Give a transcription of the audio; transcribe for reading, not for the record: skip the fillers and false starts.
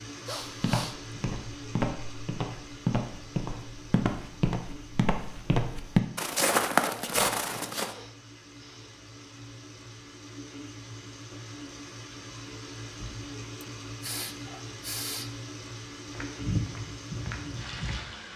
(no speech)